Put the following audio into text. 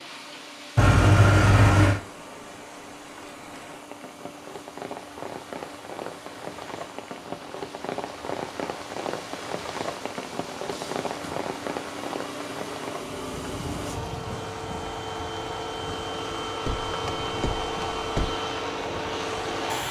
(no speech)